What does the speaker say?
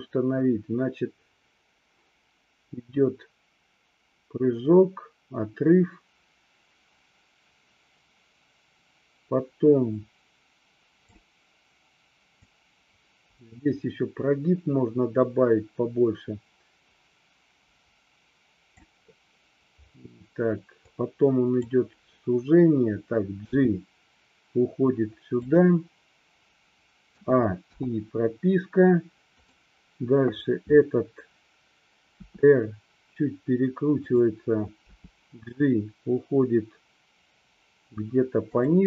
установить. Значит, идет прыжок, отрыв, потом здесь еще прогиб можно добавить побольше. Так, потом он идет сужение, так, G уходит сюда, А и прописка, дальше этот R чуть перекручивается, G уходит где-то пониже.